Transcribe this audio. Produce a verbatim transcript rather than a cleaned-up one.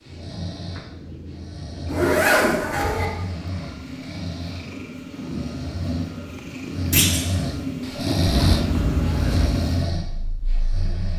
(no speech)